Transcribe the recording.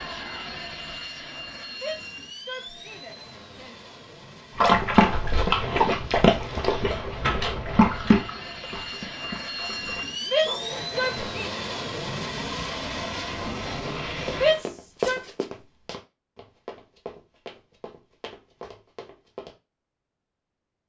(no speech)